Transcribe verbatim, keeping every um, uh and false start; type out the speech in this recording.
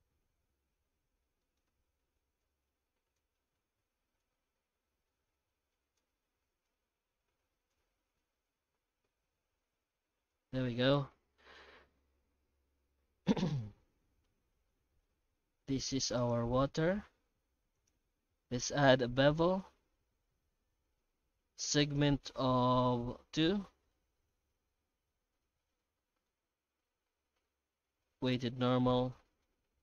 There we go. This is our water. Let's add a bevel. Segment of two. Weighted normal.